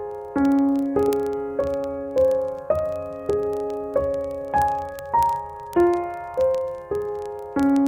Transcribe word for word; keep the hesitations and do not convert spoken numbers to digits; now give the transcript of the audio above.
(no speech)